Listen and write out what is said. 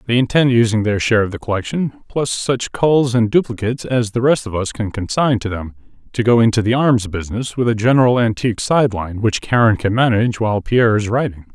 They intend using their share of the collection, plus such culls and duplicates as the rest of us can consign to them, to go into the arms business with a general antique sideline which Karen can manage while Pierre is writing.